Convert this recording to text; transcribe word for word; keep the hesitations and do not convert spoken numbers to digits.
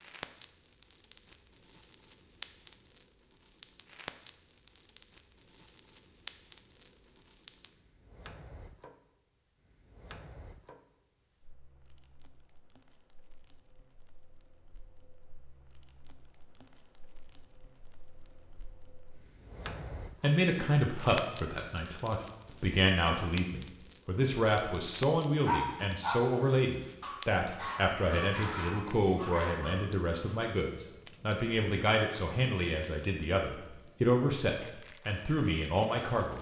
and made a kind of hut for that night's lodging, began now to leave me, for this raft was so unwieldy and so overladen that, after I had entered the little cove where I had landed the rest of my goods, not being able to guide it so handily as I did the other, it overset and threw me and all my cargo